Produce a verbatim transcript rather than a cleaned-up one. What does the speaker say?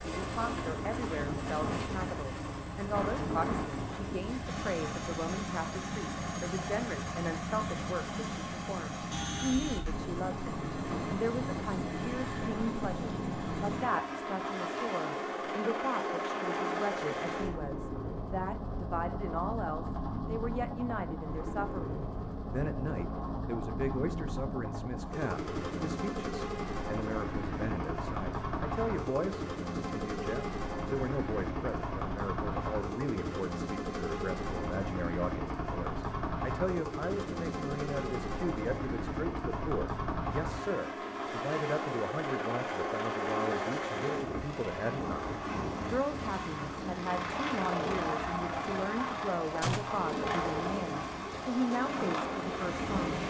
She was popular everywhere in the Belgian capital, and although Protestant, she gained the praise of the Roman Catholic priests for the generous and unselfish work that she performed. He knew that she loved him, and there was a kind of fierce, keen pleasure, like that of scratching a sore, in the thought that she was as wretched as he was, that, divided in all else, they were yet united in their suffering. Then at night, there was a big oyster supper in Smith's Cab, Miss Peaches, and America's band outside. I tell you, boys, continued Jeff, there were no boys present, but America was all really important speeches to address to an imaginary audience of course. I tell you, if I was to make a marine out of this cubie, I'd give it straight to the poor. Yes, sir. Divide it up into a hundred lots of a thousand dollars each and give it to the people that hadn't nothing. Girls' happiness had had two long years in which to learn to blow round the fog of the young man, whom he now faced for the first time.